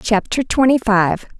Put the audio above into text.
Chapter 25.